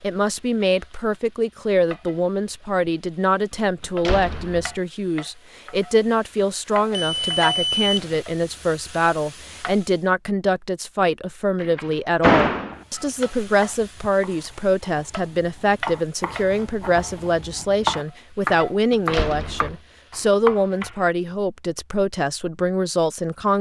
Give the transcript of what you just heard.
It must be made perfectly clear that the Woman's Party did not attempt to elect Mr. Hughes. It did not feel strong enough to back a candidate in its first battle, and did not conduct its fight affirmatively at all. Just as the Progressive Party's protest had been effective in securing progressive legislation without winning the election, so the Woman's Party hoped its protest would bring results in Congress